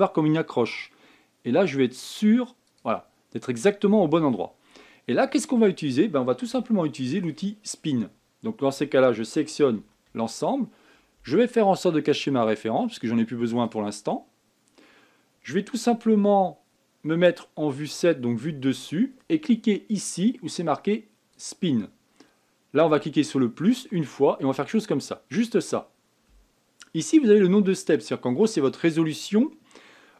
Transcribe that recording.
comme une accroche. Et là, je vais être sûr, voilà, d'être exactement au bon endroit. Et là, qu'est-ce qu'on va utiliser? On va tout simplement utiliser l'outil Spin. Donc dans ces cas-là, je sélectionne l'ensemble. Je vais faire en sorte de cacher ma référence, parce que j'en ai plus besoin pour l'instant. Je vais tout simplement me mettre en vue 7, donc vue de dessus, et cliquer ici où c'est marqué Spin. Là, on va cliquer sur le plus une fois, et on va faire quelque chose comme ça, juste ça. Ici, vous avez le nombre de steps, c'est-à-dire qu'en gros, c'est votre résolution